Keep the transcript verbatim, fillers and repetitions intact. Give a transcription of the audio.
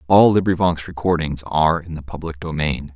All LibriVox recordings are in the public domain.